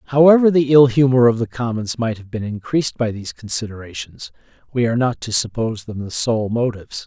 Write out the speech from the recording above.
However the ill humor of the commons might have been increased by these considerations, we are not to suppose them the sole motives.